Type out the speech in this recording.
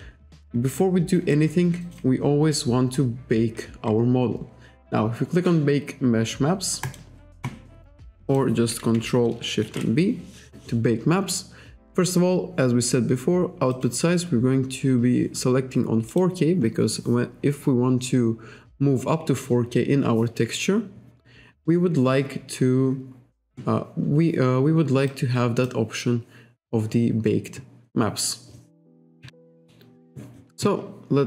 Before we do anything, we always want to bake our model. Now, if we click on Bake Mesh Maps, or just Ctrl Shift and B to bake maps, first of all, as we said before, output size, we're going to be selecting on 4K, because if we want to move up to 4K in our texture, we would like to have that option of the baked maps. So